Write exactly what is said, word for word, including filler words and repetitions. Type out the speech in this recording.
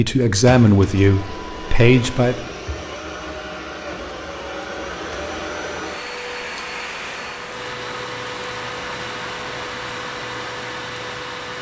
to examine with you page by